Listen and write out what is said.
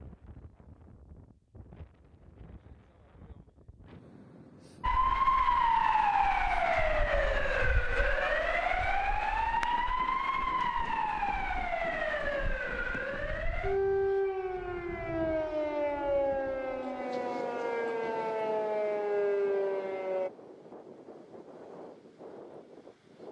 (no speech)